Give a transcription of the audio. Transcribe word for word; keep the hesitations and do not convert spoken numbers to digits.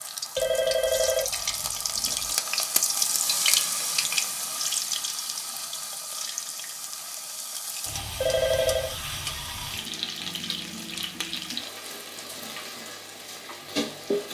(no speech)